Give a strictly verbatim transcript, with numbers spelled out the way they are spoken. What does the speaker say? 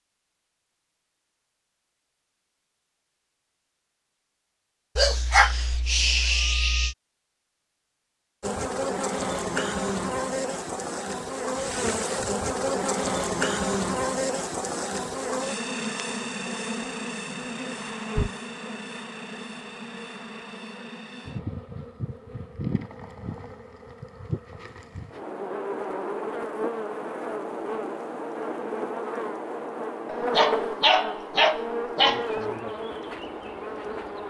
(no speech)